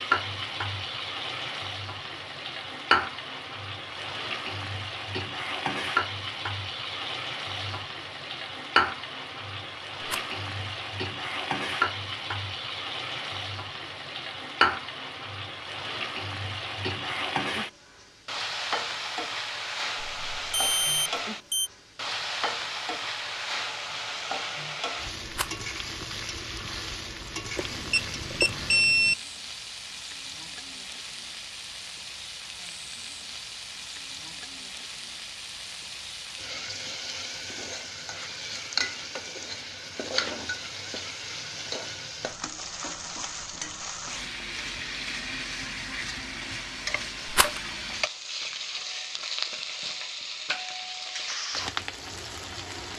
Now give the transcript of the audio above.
(no speech)